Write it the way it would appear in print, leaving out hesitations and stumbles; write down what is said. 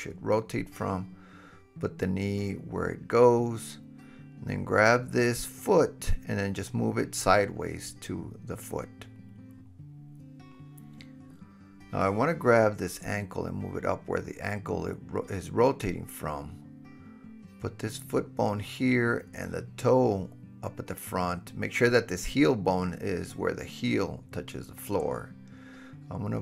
should rotate from. Put the knee where it goes. And then grab this foot and then just move it sideways to the foot. Now I want to grab this ankle and move it up where the ankle is rotating from. Put this foot bone here and the toe up at the front. Make sure that this heel bone is where the heel touches the floor. I'm going to